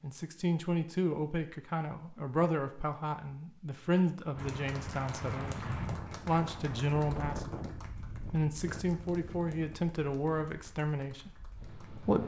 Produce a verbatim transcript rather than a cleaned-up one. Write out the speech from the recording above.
In sixteen twenty-two, Ope-Kaukano, a brother of Powhatan, the friend of the Jamestown settlers, launched a general massacre, and in sixteen forty-four he attempted a war of extermination. What